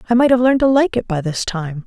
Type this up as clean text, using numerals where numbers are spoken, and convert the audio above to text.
I might have learned to like it by this time.